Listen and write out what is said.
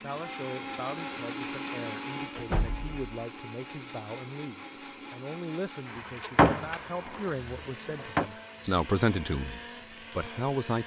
Balasho bowed his head with an air indicating that he would like to make his bow and leave, and only listened because he could not help hearing what was said to him. "Now present it to me. But how was I